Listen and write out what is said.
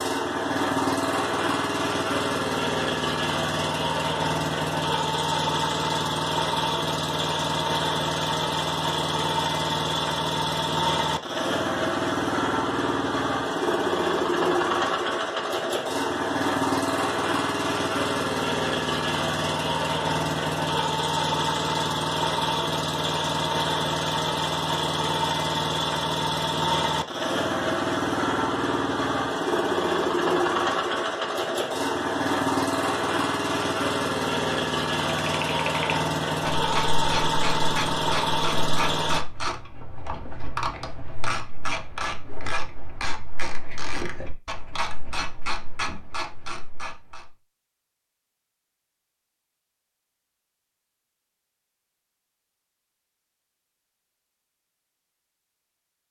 (no speech)